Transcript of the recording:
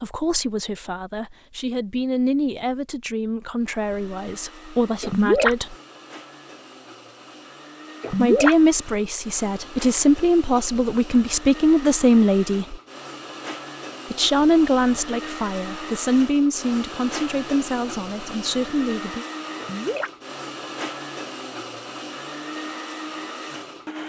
Of course he was her father. She had been a ninny ever to dream contrariwise, or that it mattered. "My dear Miss Brace," he said, "it is simply impossible that we can be speaking of the same lady." It shone and glanced like fire. The sunbeams seemed to concentrate themselves on it, and certainly the